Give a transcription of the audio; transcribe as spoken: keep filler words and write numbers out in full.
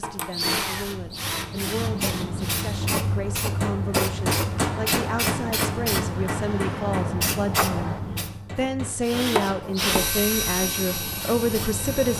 them in New England and whirlwind succession of graceful convolutions like the outside springs of Yosemite Falls in flood time, then sailing out into the thin azure over the precipitous